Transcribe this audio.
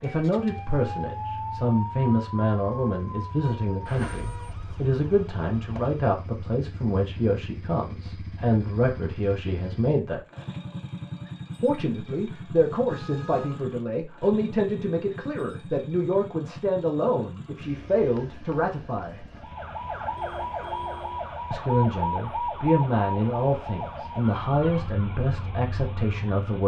If a noted personage, some famous man or woman, is visiting the country, it is a good time to write out the place from which he or she comes, and the record he or she has made there. Fortunately, their course in fighting for delay only tended to make it clearer that New York would stand alone if she failed to ratify. Skill and gender, be a man in all things, in the highest and best acceptation of the word.